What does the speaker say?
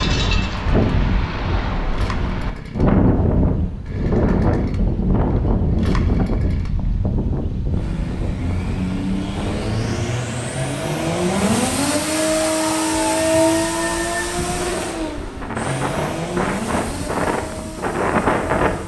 (no speech)